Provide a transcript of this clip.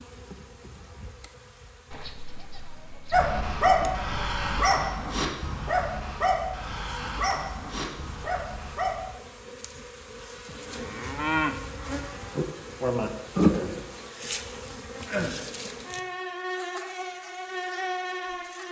Where am I?